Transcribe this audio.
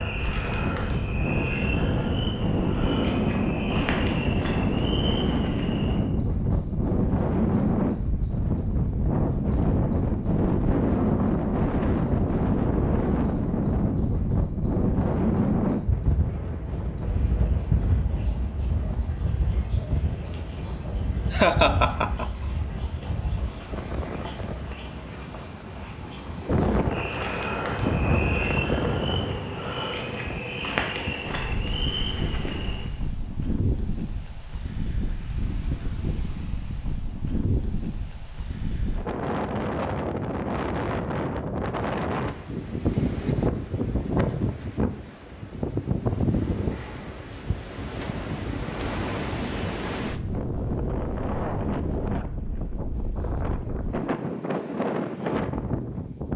(no speech)